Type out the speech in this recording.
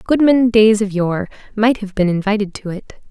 Goodman, days of yore, might have been invited to it.